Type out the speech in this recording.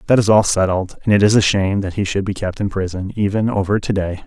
That is all settled, and it is a shame that he should be kept in prison, even over today.